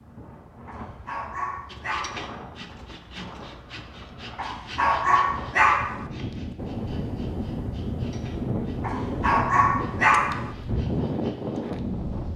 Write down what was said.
(no speech)